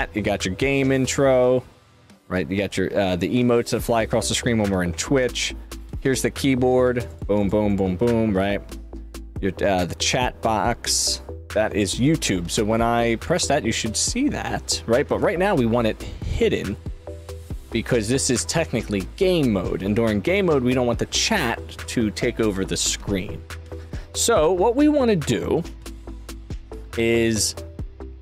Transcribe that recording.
You got your game intro, right? You got your the emotes that fly across the screen when we're in Twitch. Here's the keyboard. Boom, boom, boom, boom, right? Your the chat box. That is YouTube. So when I press that, you should see that, right? But right now we want it hidden because this is technically game mode. And during game mode, we don't want the chat to take over the screen. So what we want to do is